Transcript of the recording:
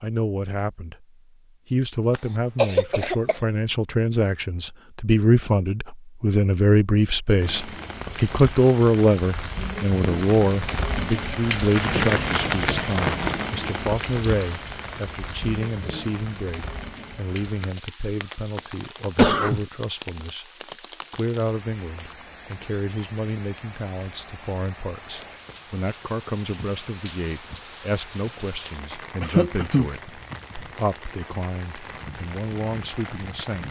I know what happened. He used to let them have money for short financial transactions to be refunded within a very brief space. He clicked over a lever, and with a roar, a big three-bladed sharpie spear spun Mr. Faulkner Ray after cheating and deceiving Drake, and leaving him to pay the penalty of his over-trustfulness, cleared out of England, and carried his money-making talents to foreign parts. When that car comes abreast of the gate, ask no questions and jump into it. Up they climbed, in one long sweeping ascent,